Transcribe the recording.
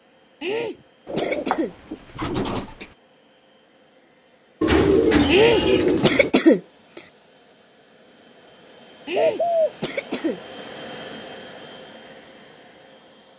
(no speech)